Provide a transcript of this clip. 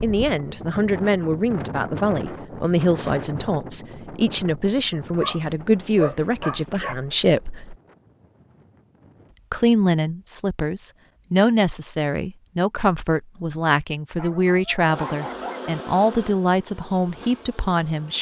In the end, the 100 men were ringed about the valley, on the hillsides and tops, each in a position from which he had a good view of the wreckage of the Han ship. Clean linen, slippers, no necessary, no comfort was lacking for the weary traveler, and all the delights of home heaped upon him